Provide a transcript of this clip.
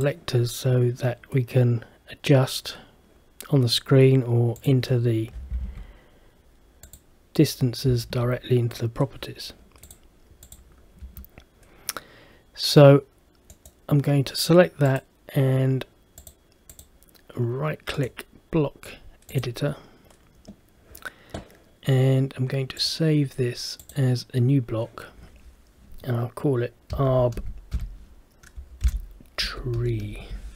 selectors so that we can adjust on the screen or into the distances directly into the properties. So I'm going to select that and right click block editor, and I'm going to save this as a new block, and I'll call it ARB tree.